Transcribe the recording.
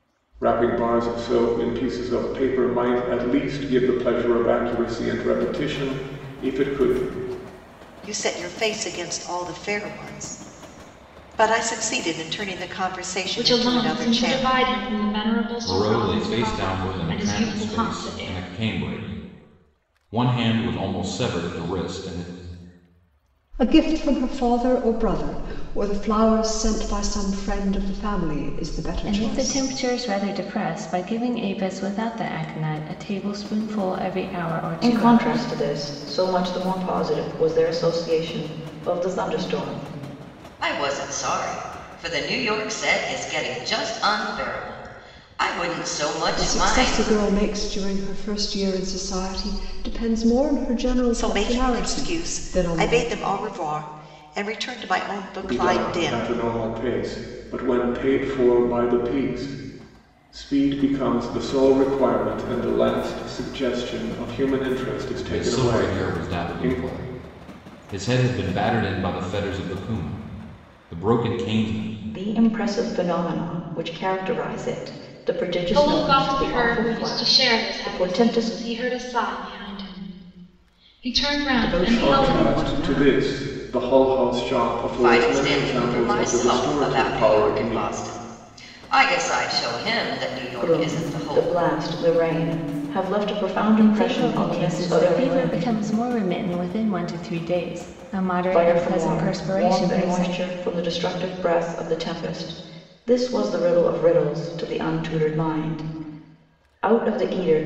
Wrapping bars of soap in pieces of paper might at least give the pleasure of accuracy and repetition, if it could. You set your face against all the fair ones. But I succeeded in turning the conversation into another channel. Divide him from the venerable Moreau lay face downward in a tramp space in a canebrake. One hand was almost severed at the wrist, and it... A gift from her father or brother, or the flowers sent by some friend of the family is the better choice. And if the temperature is rather depressed, by giving Apis without the aconite a tablespoonful every hour or 2 hours. In contrast to this, so much the more positive was their association of the thunderstorm. I wasn't sorry, for the New York set is getting just unbearable. I wouldn't so much mind. The success a girl makes during her first year in society depends more on her general popularity. So making an excuse, I bade them au revoir and returned to my own book-lined den. At a normal pace, but when paid for by the piece, speed becomes the sole requirement, and the last suggestion of human interest is taken away. His silver hair was dappled in full. His head had been battered in by the fetters of the puma, the broken canesman. The impressive phenomenon which characterized it, the prodigious noise, the awful flash, to share his the portentous... He heard a sigh behind him. He turned round and beheld him. To this, the Hull House shop affords many examples of the restorative power in Boston. I guess I'd show him that New York isn't the whole. The blast, the rain, have left a profound impression on the cases. The fever becomes more remittent within 1 to 3 days. A moderate and pleasant perspiration and moisture from the destructive breath of the tempest. This was the riddle of riddles to the untutored mind. Out of the eater